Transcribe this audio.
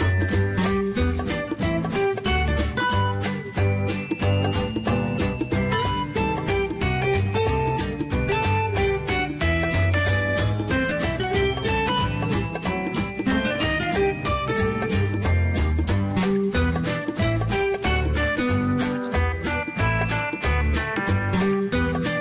(no speech)